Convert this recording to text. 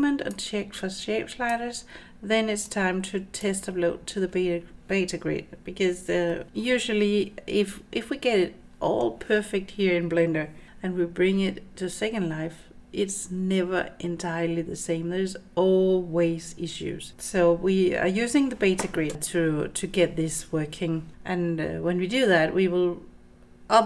and checked for shape sliders, then it's time to test upload to the beta grid, because usually if we get it all perfect here in Blender and we bring it to Second Life, it's never entirely the same. There's always issues. So we are using the beta grid to get this working, and when we do that, we will